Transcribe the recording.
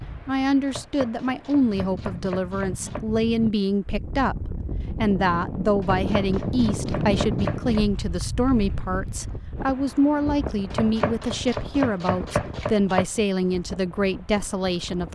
I understood that my only hope of deliverance lay in being picked up, and that, though by heading east I should be clinging to the stormy parts, I was more likely to meet with a ship hereabouts than by sailing into the great desolation of